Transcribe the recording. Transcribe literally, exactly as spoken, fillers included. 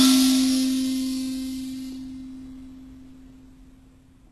(no speech)